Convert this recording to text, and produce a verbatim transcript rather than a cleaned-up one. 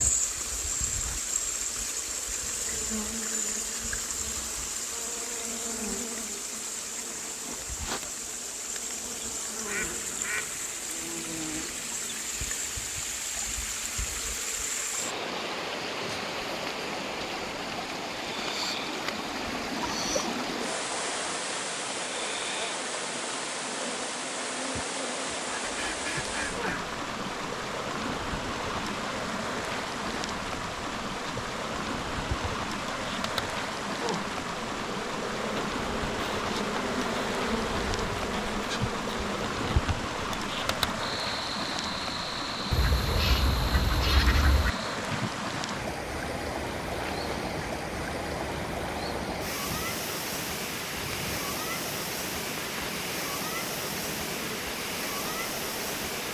(no speech)